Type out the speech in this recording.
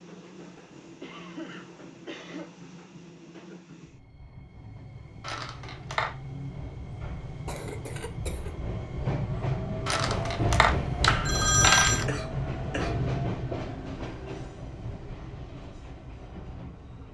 (no speech)